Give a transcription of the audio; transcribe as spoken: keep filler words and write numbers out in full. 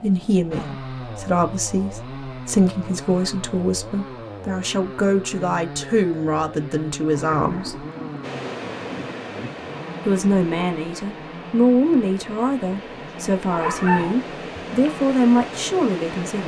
Then hear me, said Arbaces, sinking his voice into a whisper. Thou shalt go to thy tomb rather than to his arms. He was no man-eater, nor woman-eater either, so far as he knew, therefore they might surely be considered